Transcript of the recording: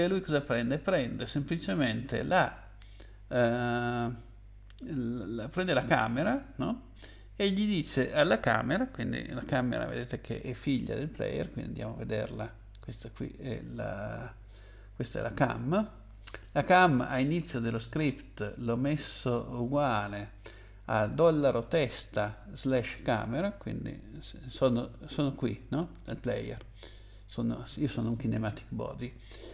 E lui cosa prende? Prende semplicemente prende la camera, no? E gli dice alla camera, quindi la camera vedete che è figlia del player, quindi andiamo a vederla, questa qui è questa è la cam. La cam a inizio dello script l'ho messo uguale a $testa/camera, quindi sono qui, no? Al player. Io sono un kinematic body.